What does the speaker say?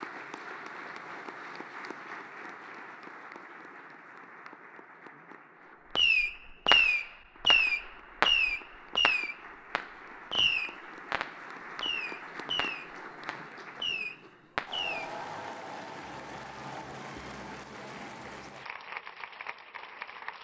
(no speech)